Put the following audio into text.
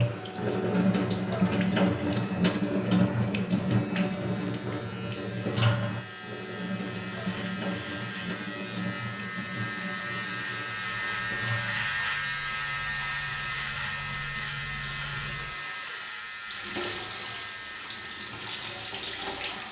(no speech)